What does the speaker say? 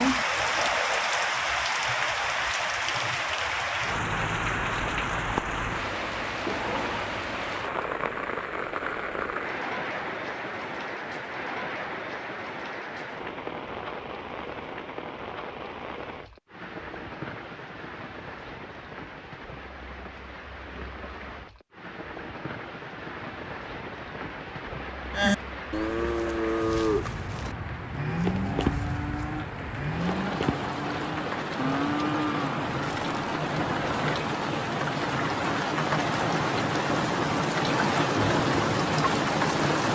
(no speech)